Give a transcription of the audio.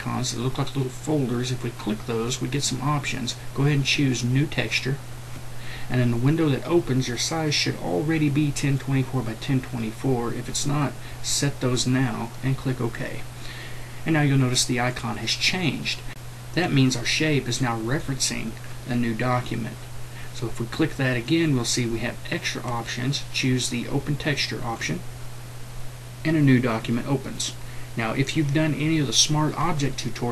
icons that look like little folders. If we click those, we get some options. Go ahead and choose New Texture. And in the window that opens, your size should already be 1024 by 1024. If it's not, set those now and click OK. And now you'll notice the icon has changed. That means our shape is now referencing a new document. So if we click that again, we'll see we have extra options. Choose the Open Texture option, and a new document opens. Now, if you've done any of the Smart Object tutorials,